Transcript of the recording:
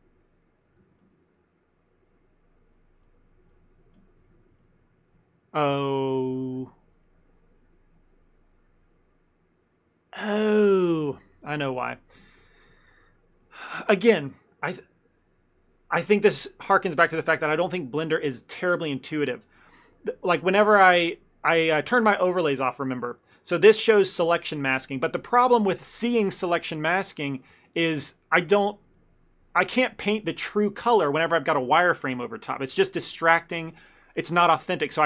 Oh, I know why. Again, I think this harkens back to the fact that I don't think Blender is terribly intuitive. Like whenever I turn my overlays off, remember. So this shows selection masking, but the problem with seeing selection masking is I can't paint the true color whenever I've got a wireframe over top. It's just distracting. It's not authentic. So